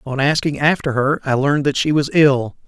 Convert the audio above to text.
On asking after her, I learned that she was ill.